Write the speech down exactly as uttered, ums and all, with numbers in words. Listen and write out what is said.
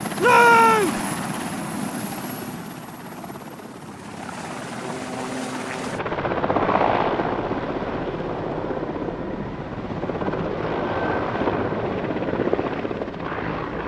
(no speech)